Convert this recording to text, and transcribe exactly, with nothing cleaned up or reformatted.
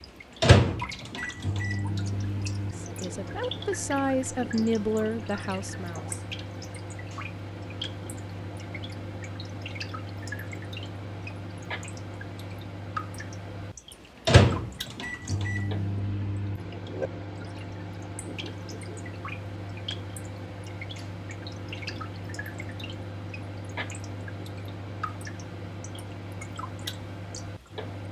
This is about the size of Nibbler the house mouse.